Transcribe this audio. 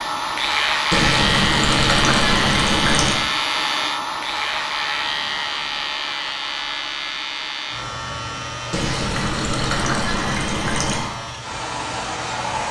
(no speech)